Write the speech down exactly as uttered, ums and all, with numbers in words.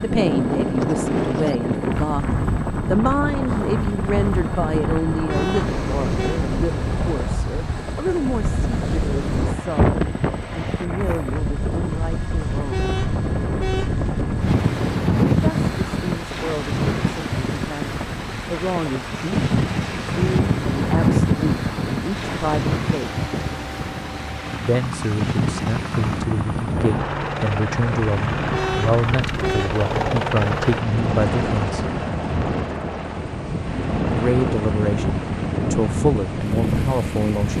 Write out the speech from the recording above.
The pain may be whistled away and forgotten. The mind may be rendered by it only a little darker, a little coarser, a little more secretive and solid, and familiar with unrightful wrong. Justice in this world is not simply mechanical. The wrong is deep, true, and absolute in each private case. Then Sir Richard snapped him to the wicket gate, and returned to Robin. While met with his rock, he cried, taking him by the hands. Grave deliberation, to a fuller and more powerful emotion.